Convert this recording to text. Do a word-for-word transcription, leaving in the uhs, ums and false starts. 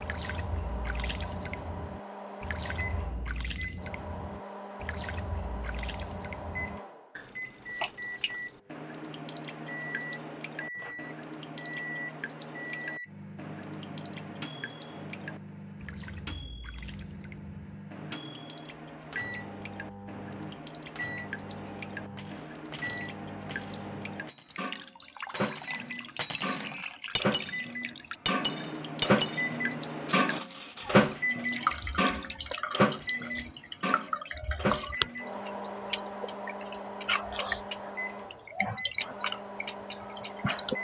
(no speech)